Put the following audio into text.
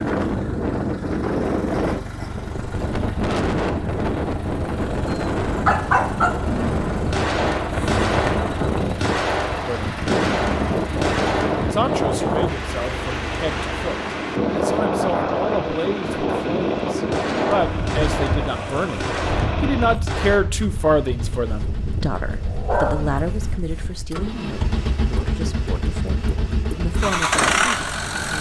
Sancho surveyed himself from head to foot, and saw himself all ablaze with flames. But, as they did not burn him, he did not care 2 farthings for them. Daughter, but the latter was committed for stealing wood, just 44, in the form of